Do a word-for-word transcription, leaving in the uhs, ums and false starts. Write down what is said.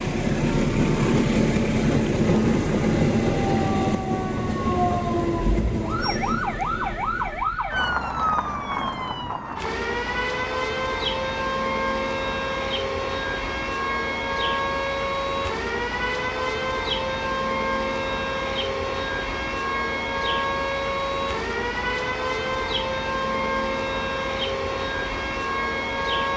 (no speech)